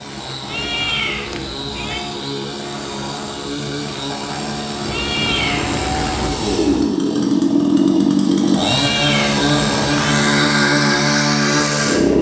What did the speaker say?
(no speech)